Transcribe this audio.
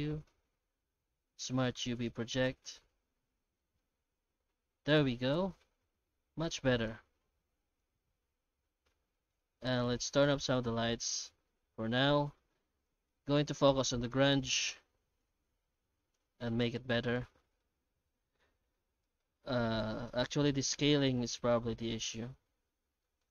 Smart UV project. There we go. Much better. And let's turn up some of the lights. For now, going to focus on the grunge and make it better. Actually the scaling is probably the issue.